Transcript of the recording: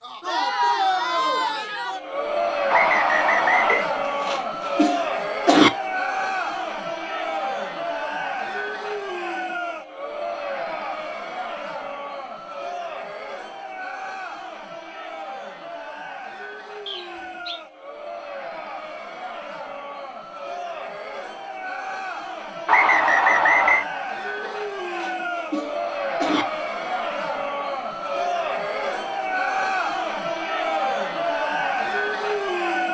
(no speech)